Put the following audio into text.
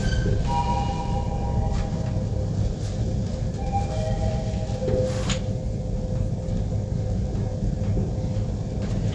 (no speech)